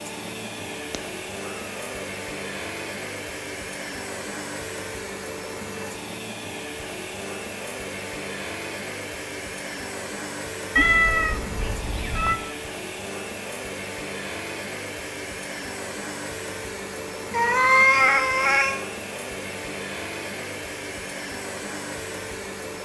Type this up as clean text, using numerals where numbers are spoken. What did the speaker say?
(no speech)